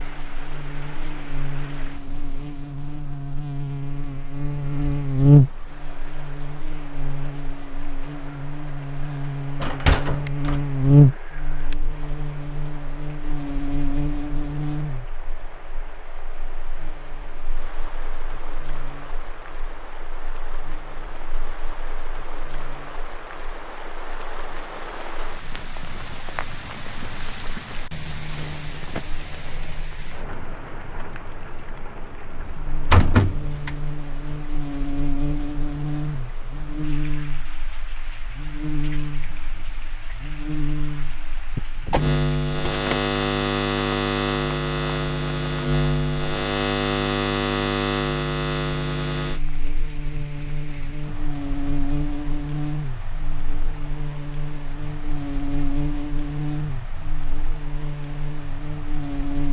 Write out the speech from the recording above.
(no speech)